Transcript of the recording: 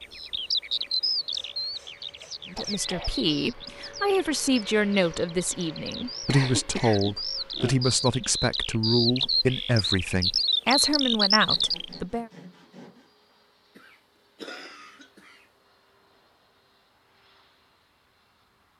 Mr. P, I have received your note of this evening. But he was told that he must not expect to rule in everything. As Herman went out, the bear...